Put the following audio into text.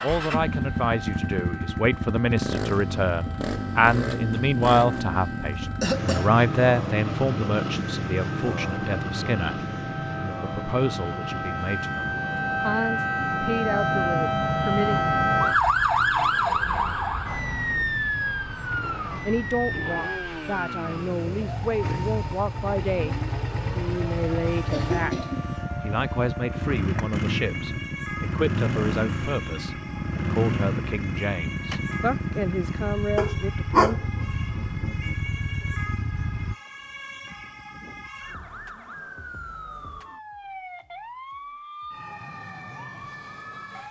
All that I can advise you to do is wait for the minister to return, and, in the meanwhile, to have patience. Arrived there, they informed the merchants of the unfortunate death of Skinner, and of the proposal which had been made to them. Hans paid out the rent, permitting... And he don't walk, that I know, leastways he won't walk by day. He may lay to that. He likewise made free with one of the ships, equipped her for his own purpose, and called her the King James. Buck and his comrades looked upon...